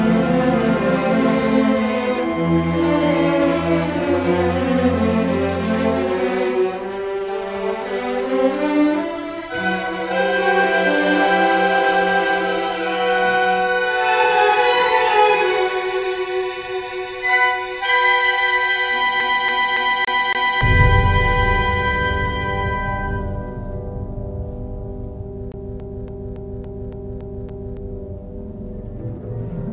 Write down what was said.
(no speech)